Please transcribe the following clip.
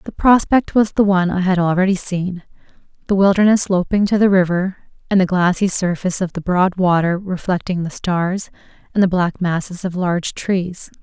The prospect was the one I had already seen, the wilderness sloping to the river, and the glassy surface of the broad water reflecting the stars and the black masses of large trees.